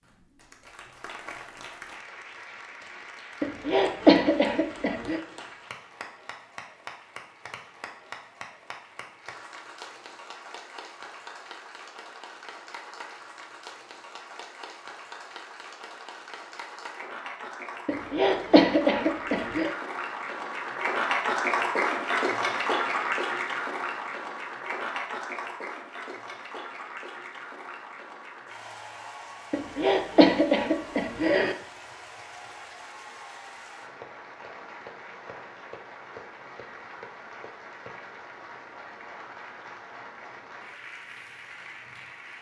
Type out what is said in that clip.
(no speech)